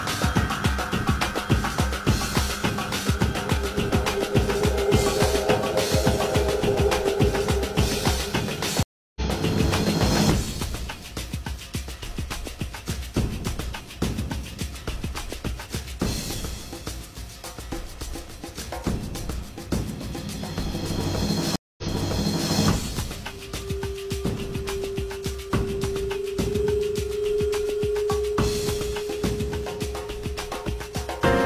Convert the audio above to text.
(no speech)